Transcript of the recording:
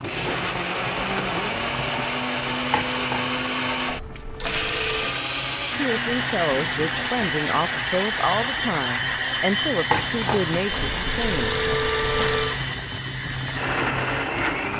Two or three fellows were sponging off of Philip all the time, and Philip was too good-natured to say anything.